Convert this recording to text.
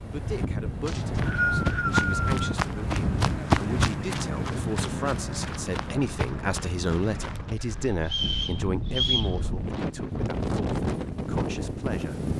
But Dick had a budgeting meeting, which he was anxious to review, and which he did tell before Sir Francis had said anything as to his own letter. Ate his dinner, enjoying every morsel that he took with that thoughtful, conscious pleasure